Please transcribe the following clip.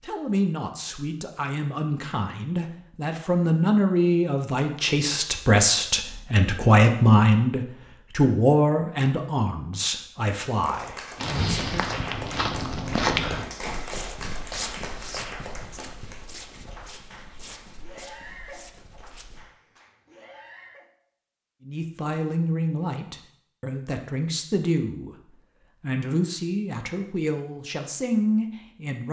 Tell me not, sweet, I am unkind, that from the nunnery of thy chaste breast and quiet mind to war and arms I fly. Beneath thy lingering light that drinks the dew, and Lucy at her wheel shall sing in